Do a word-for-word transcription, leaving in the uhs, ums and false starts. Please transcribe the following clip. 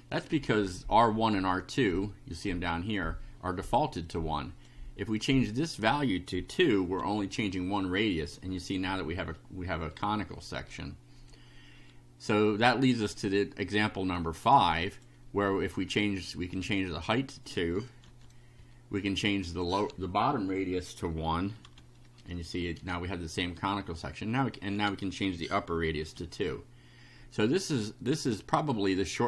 That's because R one and R two, you see them down here, are defaulted to one. If we change this value to two, we're only changing one radius, and you see now that we have a we have a conical section. So that leads us to the example number five, where if we change, we can change the height to two, we can change the low, the bottom radius to one, and you see it now we have the same conical section. Now we, and now we can change the upper radius to two. So this is this is probably the short